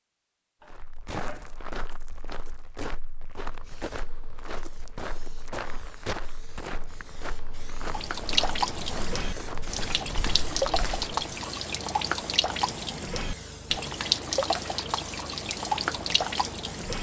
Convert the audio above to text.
(no speech)